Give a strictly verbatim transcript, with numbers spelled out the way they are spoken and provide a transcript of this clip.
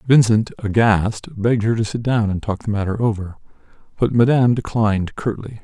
Vincent, aghast, begged her to sit down and talk the matter over, but Madame declined curtly.